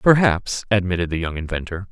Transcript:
"Perhaps," admitted the young inventor.